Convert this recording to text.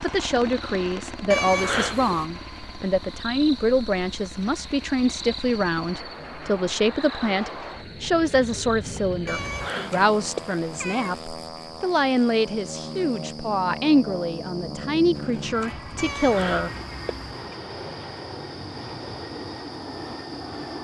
But the show decrees that all this is wrong, and that the tiny brittle branches must be trained stiffly round, till the shape of the plant shows as a sort of cylinder. Roused from his nap, the lion laid his huge paw angrily on the tiny creature to kill her.